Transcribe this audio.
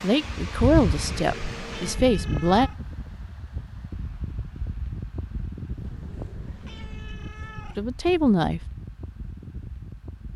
Blake recoiled a step, his face black. Of a table knife.